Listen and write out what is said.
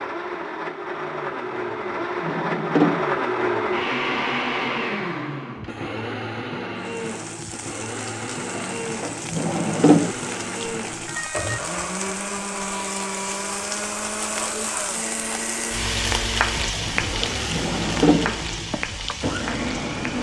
(no speech)